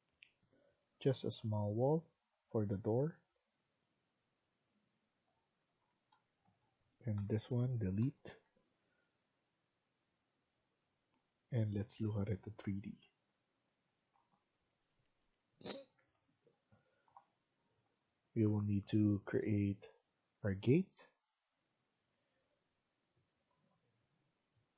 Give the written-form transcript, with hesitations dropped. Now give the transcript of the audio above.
Just a small wall for the door. And this one, delete. And let's look at it in 3D. We will need to create our gate.